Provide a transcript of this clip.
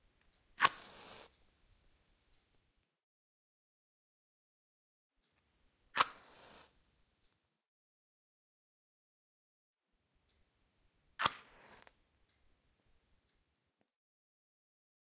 (no speech)